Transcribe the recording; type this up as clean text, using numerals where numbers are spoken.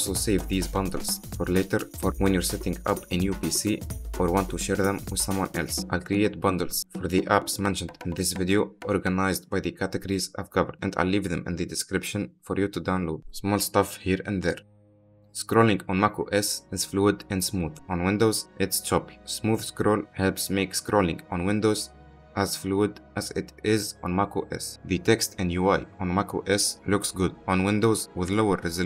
Also save these bundles for later, for when you're setting up a new PC or want to share them with someone else. I'll create bundles for the apps mentioned in this video, organized by the categories I've covered, and I'll leave them in the description for you to download. Small stuff here and there. Scrolling on macOS is fluid and smooth. On Windows, it's choppy. Smooth Scroll helps make scrolling on Windows as fluid as it is on macOS. The text and UI on macOS looks good. On Windows, with lower resolution